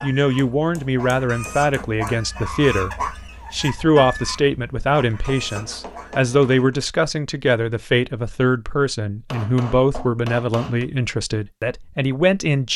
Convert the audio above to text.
You know, you warned me rather emphatically against the theater." She threw off the statement without impatience, as though they were discussing together the fate of a third person in whom both were benevolently interested. "And he went in